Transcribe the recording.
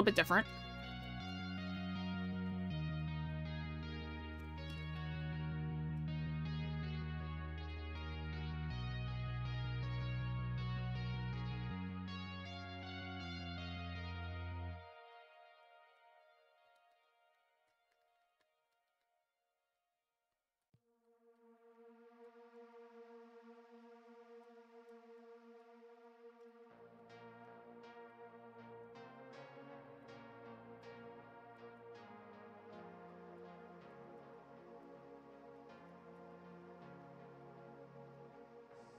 bit different.